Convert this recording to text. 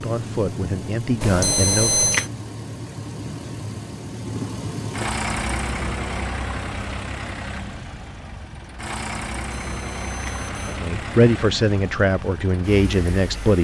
on foot with an empty gun and no... ready for setting a trap or to engage in the next bloody